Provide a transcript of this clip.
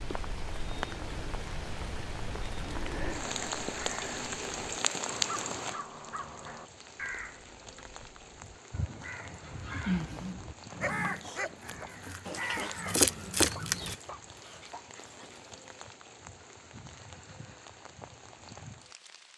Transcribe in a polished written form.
(no speech)